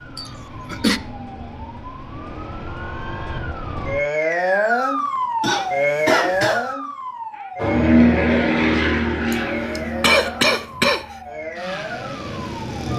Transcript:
(no speech)